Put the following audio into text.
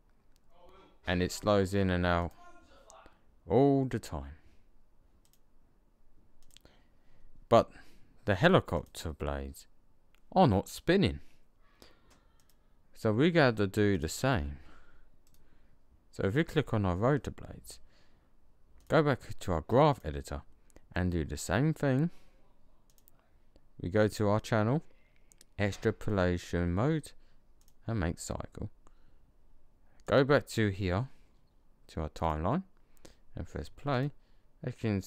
And it slows in and out all the time. But the helicopter blades are not spinning. So we got to do the same. So if we click on our rotor blades, go back to our graph editor and do the same thing. We go to our channel, extrapolation mode, and make cycle. Go back to here, to our timeline, and press play. As you can